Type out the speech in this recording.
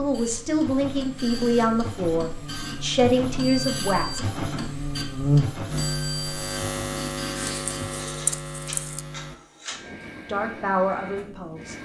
was still blinking feebly on the floor, shedding tears of wax. Dark bower of repose.